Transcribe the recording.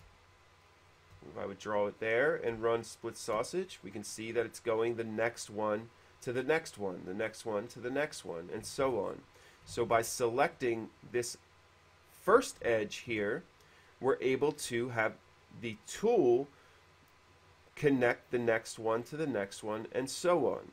If I would draw it there and run split sausage, we can see that it's going the next one to the next one, the next one to the next one, and so on. So by selecting this first edge here, we're able to have the tool connect the next one to the next one, and so on.